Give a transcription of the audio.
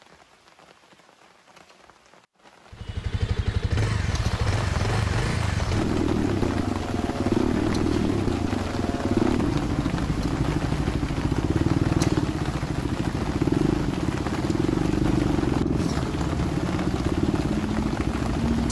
(no speech)